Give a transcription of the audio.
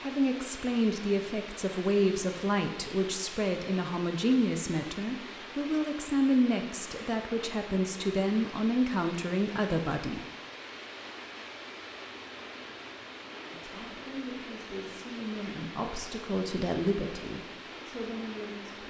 Having explained the effects of waves of light which spread in a homogeneous matter, we will examine next that which happens to them on encountering other body. Attack them because they see in them an obstacle to their liberty. So when